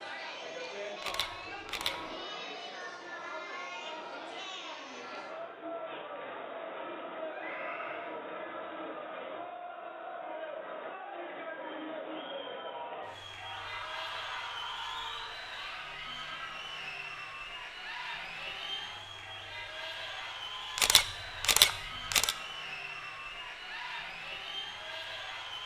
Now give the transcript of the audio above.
(no speech)